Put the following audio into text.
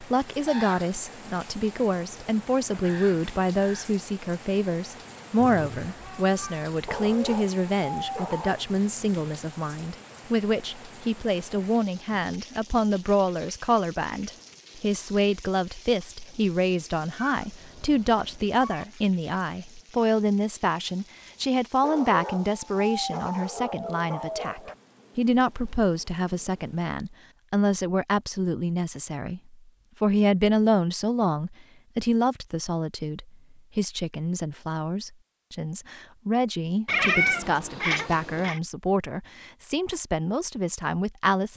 Luck is a goddess, not to be coerced and forcibly wooed by those who seek her favors. Moreover, Wessner would cling to his revenge with the Dutchman's singleness of mind, with which he placed a warning hand upon the brawler's collar band. His suede-gloved fist he raised on high to dot the other in the eye. Foiled in this fashion, she had fallen back in desperation on her second line of attack. He did not propose to have a second man, unless it were absolutely necessary, for he had been alone so long that he loved the solitude, his chickens and flowers. Reggie, to the disgust of his backer and supporter, seemed to spend most of his time with Alice